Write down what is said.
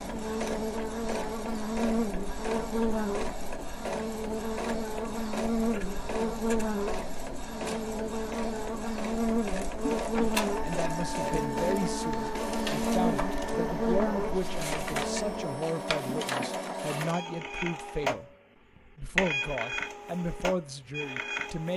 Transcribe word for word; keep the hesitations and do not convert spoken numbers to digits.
Must have been very soon I found that the burn of which I had been such a horrified witness had not yet proved fatal. Before God, and before this jury, to make